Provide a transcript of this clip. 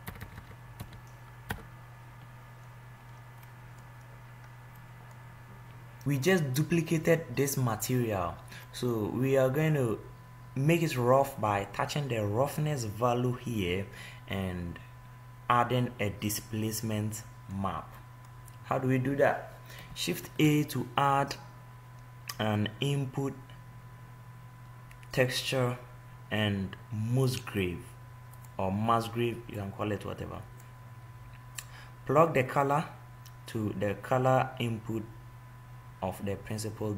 We just duplicated this material, so we are going to make it rough by touching the roughness value here and adding a displacement map. How do we do that? Shift A to add an input texture and Musgrave or Musgrave, you can call it whatever. Plug the color to the color input of the principal